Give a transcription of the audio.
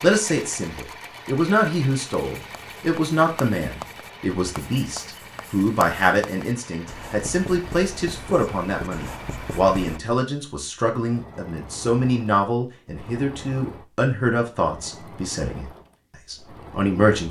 Let us say it simply. It was not he who stole. It was not the man. It was the beast, who, by habit and instinct, had simply placed his foot upon that money, while the intelligence was struggling amid so many novel and hitherto unheard-of thoughts besetting it. On emerging